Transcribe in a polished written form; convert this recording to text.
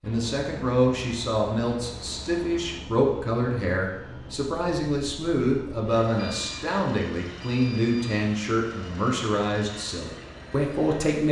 In the second row, she saw Milt's stiffish, rope-colored hair, surprisingly smooth above an astoundingly clean new tan shirt of mercerized silk. Wherefore take